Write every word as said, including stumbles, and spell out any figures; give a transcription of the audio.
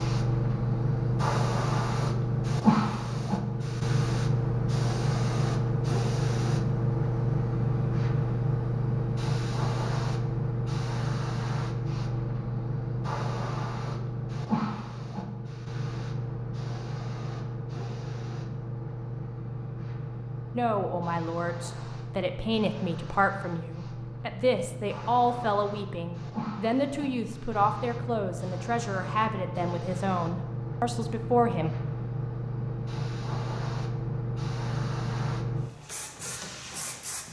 Know, O my lords, that it paineth me to part from you. At this they all fell a-weeping. Then the two youths put off their clothes, and the treasurer habited them with his own. Parcels before him.